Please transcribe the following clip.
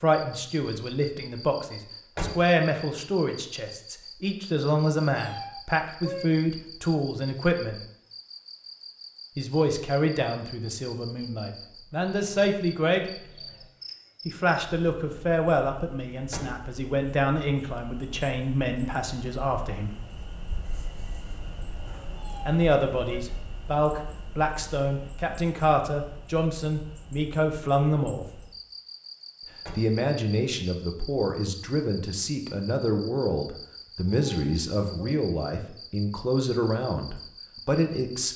Frightened stewards were lifting the boxes, square metal storage chests, each as long as a man, packed with food, tools and equipment. His voice carried down through the silver moonlight. "Land us safely, Greg." He flashed a look of farewell up at me and Snap as he went down the incline with the chained men passengers after him. And the other bodies, Balk, Blackstone, Captain Carter, Johnson, Miko flung them all. The imagination of the poor is driven to seek another world. The miseries of real life enclose it around, but it